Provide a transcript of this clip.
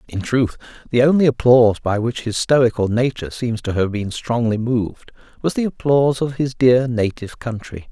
In truth, the only applause by which his stoical nature seems to have been strongly moved was the applause of his dear native country,